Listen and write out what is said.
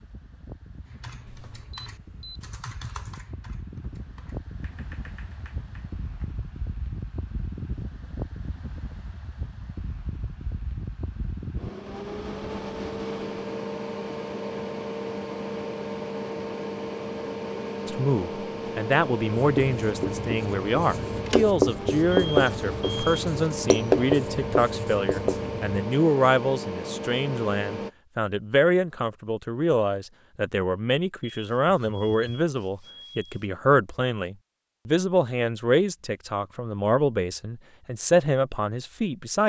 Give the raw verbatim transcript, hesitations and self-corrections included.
Move, and that will be more dangerous than staying where we are. Peals of jeering laughter from persons unseen greeted Tik-Tok's failure, and the new arrivals in this strange land found it very uncomfortable to realize that there were many creatures around them who were invisible, yet could be heard plainly. Visible hands raised Tik-Tok from the marble basin and set him upon his feet beside